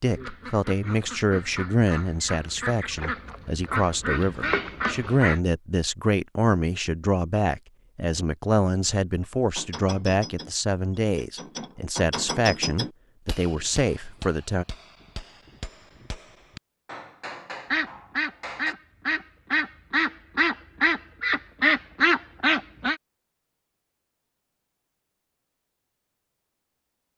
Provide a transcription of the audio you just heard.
Dick felt a mixture of chagrin and satisfaction as he crossed the river. Chagrin that this great army should draw back, as McClellan's had been forced to draw back at the 7 days, and satisfaction that they were safe for the time.